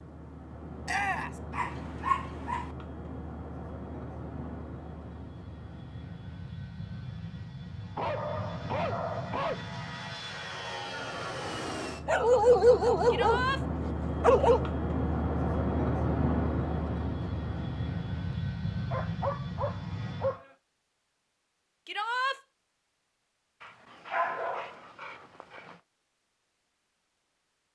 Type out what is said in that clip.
Get off! Get off!